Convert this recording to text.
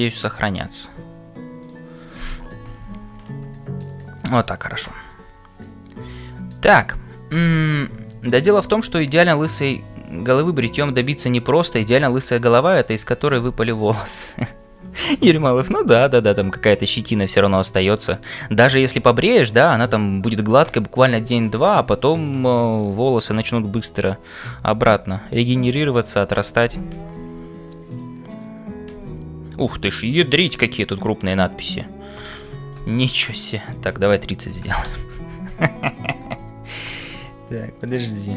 Надеюсь, сохранятся. Вот так хорошо. Так. Да дело в том, что идеально лысой головы бритьем добиться непросто. Идеально лысая голова — это из которой выпали волосы. Ермолов, ну да, там какая-то щетина все равно остается. Даже если побреешь, да, она там будет гладкой буквально день-два, а потом волосы начнут быстро обратно регенерироваться, отрастать. Ух ты ж, ядрить, какие тут крупные надписи. Ничего себе. Так, давай 30 сделаем. Так, подожди.